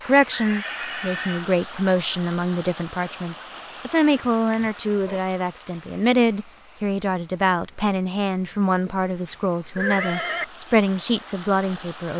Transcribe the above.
corrections, making a great commotion among the different parchments. A semicolon or two that I have accidentally omitted. Here he darted about, pen in hand, from one part of the scroll to another, spreading sheets of blotting paper